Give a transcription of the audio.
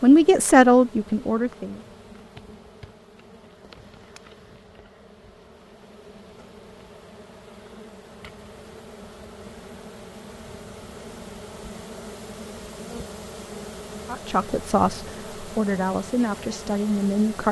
When we get settled, you can order things. Hot chocolate sauce, ordered Allison after studying the menu card.